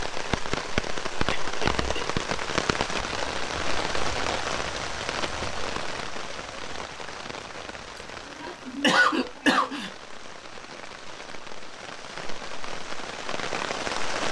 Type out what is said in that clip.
(no speech)